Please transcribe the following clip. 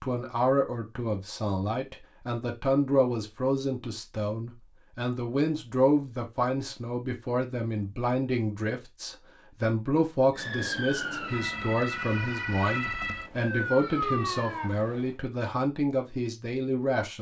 to an hour or two of sunlight, and the tundra was frozen to stone, and the winds drove the fine snow before them in blinding drifts, then Blue Fox dismissed his stores from his mind, and devoted himself merrily to the hunting of his daily ration.